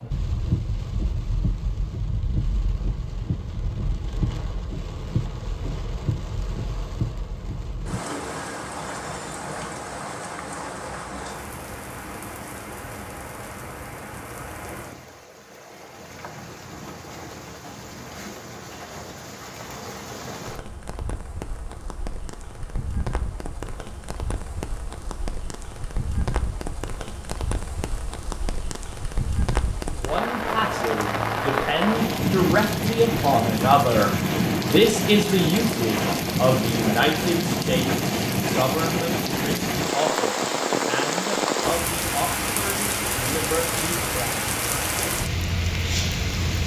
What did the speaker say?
Directly upon another. This is the usage of the United States Government Written Office and of the Oxford University Press.